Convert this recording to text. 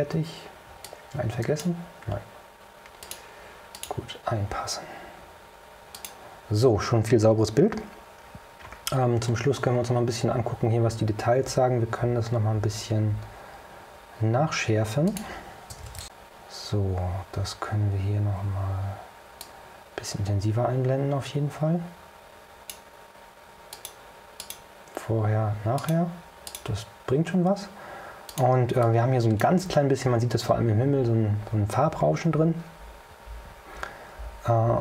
Fertig. Einen vergessen? Nein. Gut, einpassen. So, schon viel sauberes Bild. Zum Schluss können wir uns noch mal ein bisschen angucken, hier was die Details sagen. Wir können das noch mal ein bisschen nachschärfen. So, das können wir hier noch mal ein bisschen intensiver einblenden auf jeden Fall. Vorher, nachher. Das bringt schon was. Und wir haben hier so ein ganz klein bisschen, man sieht das vor allem im Himmel, so ein Farbrauschen drin.